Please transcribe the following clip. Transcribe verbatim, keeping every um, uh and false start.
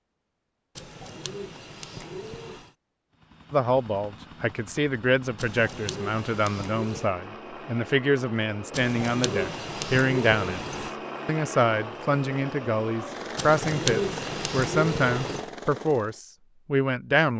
The hull bulge, I could see the grids of projectors mounted on the dome side, and the figures of men standing on the deck, peering down at us. Pulling aside, plunging into gullies, crossing pits, where sometimes, perforce, we went down